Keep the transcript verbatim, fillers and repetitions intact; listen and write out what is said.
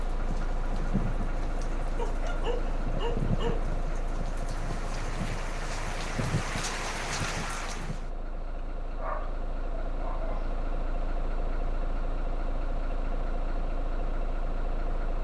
(no speech)